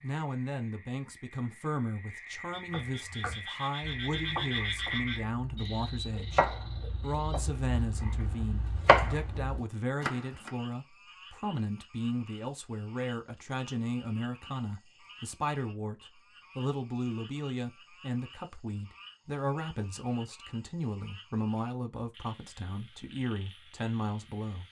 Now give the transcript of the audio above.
Now and then, the banks become firmer with charming vistas of high, wooded hills coming down to the water's edge. Broad savannas intervene, decked out with variegated flora, prominent being the elsewhere rare Atraginae americana, the spiderwort, the little blue lobelia, and the cupweed. There are rapids almost continually from a mile above Prophetstown to Erie, 10 miles below.